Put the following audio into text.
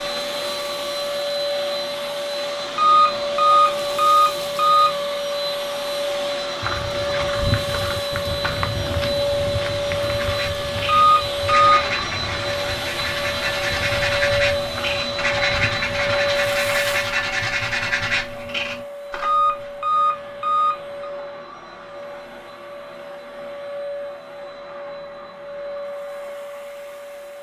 (no speech)